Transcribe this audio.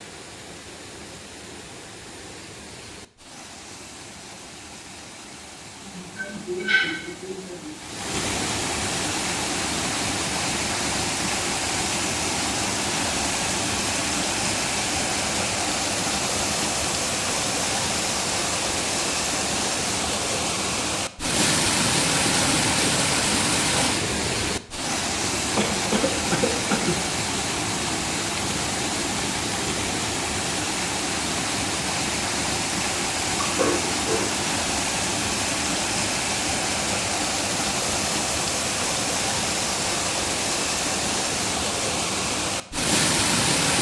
(no speech)